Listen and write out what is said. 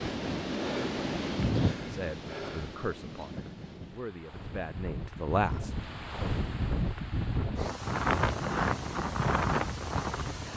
said, with a curse upon it, worthy of its bad name to the last.